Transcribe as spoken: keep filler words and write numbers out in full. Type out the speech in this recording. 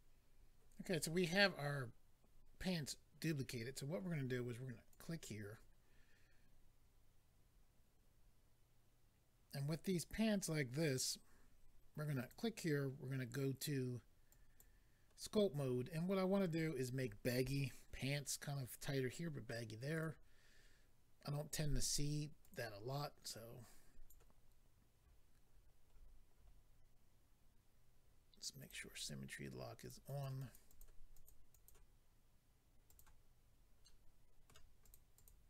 Okay, so we have our pants duplicated. So what we're going to do is we're going to click here. And with these pants like this, we're going to click here. We're going to go to sculpt mode. And what I want to do is make baggy pants, kind of tighter here, but baggy there. I don't tend to see that a lot, so let's make sure symmetry lock is on.